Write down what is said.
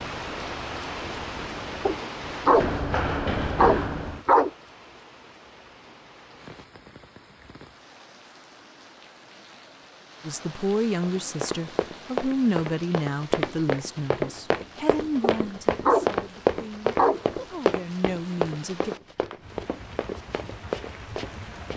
was the poor younger sister, of whom nobody now took the least notice. "Heaven grant it," sighed the Queen. "But are there no means of getting